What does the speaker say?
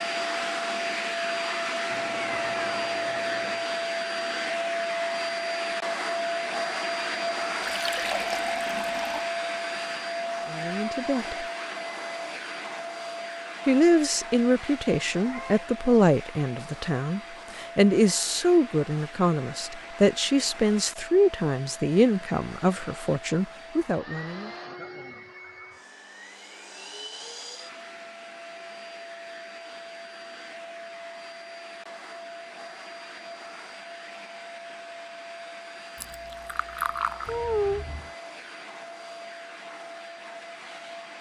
Into bed. He lives in reputation at the polite end of the town, and is so good an economist that she spends 3 times the income of her fortune without running it.